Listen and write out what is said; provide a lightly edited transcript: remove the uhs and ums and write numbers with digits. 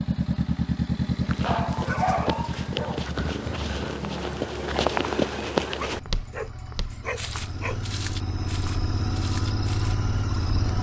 (no speech)